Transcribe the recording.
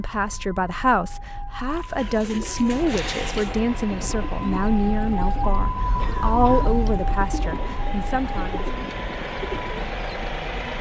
pasture by the house, half a dozen snow witches were dancing in a circle, now near, now far, all over the pasture, and sometimes